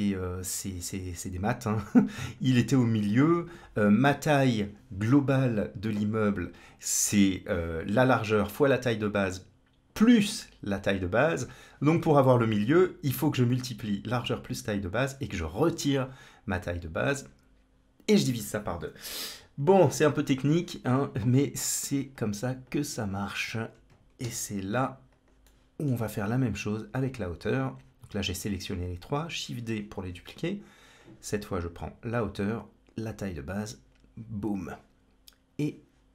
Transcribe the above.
Et c'est des maths, hein. Il était au milieu. Ma taille globale de l'immeuble, c'est la largeur fois la taille de base plus la taille de base. Donc pour avoir le milieu, il faut que je multiplie largeur plus taille de base et que je retire ma taille de base et je divise ça par 2. Bon, c'est un peu technique, hein, mais c'est comme ça que ça marche. Et c'est là où on va faire la même chose avec la hauteur. Donc là, j'ai sélectionné les 3, Shift D pour les dupliquer. Cette fois, je prends la hauteur, la taille de base, boum. Et